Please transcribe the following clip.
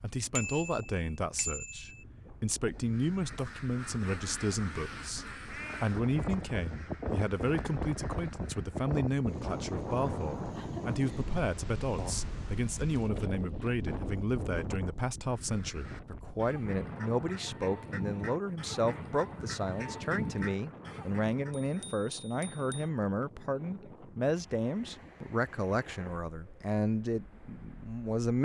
and he spent all that day in that search, inspecting numerous documents and registers and books. And when evening came, he had a very complete acquaintance with the family nomenclature of Barthorpe, and he was prepared to bet odds against anyone of the name of Braden having lived there during the past half-century. For quite a minute, nobody spoke, and then Loader himself broke the silence, turning to me, and Rangan went in first, and I heard him murmur, "Pardon, mes dames?" Recollection or other, and it was a